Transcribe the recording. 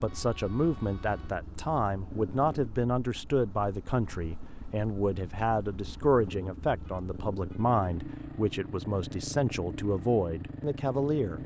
but such a movement at that time would not have been understood by the country, and would have had a discouraging effect on the public mind, which it was most essential to avoid. The Cavalier,